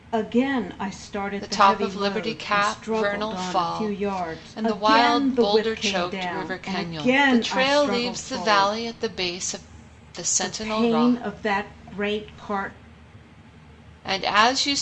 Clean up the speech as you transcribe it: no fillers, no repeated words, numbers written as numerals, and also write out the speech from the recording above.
Again I started the top of Liberty Cap, vernal fall, and the wild boulder-choked river canyon. The trail leaves the valley at the base of the Sentinel Rock. Of that great cart. And as you